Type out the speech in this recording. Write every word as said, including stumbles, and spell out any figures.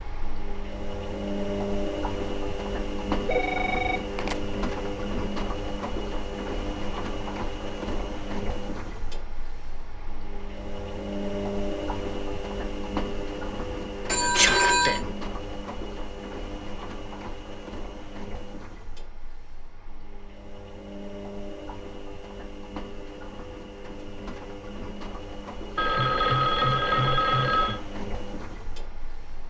(no speech)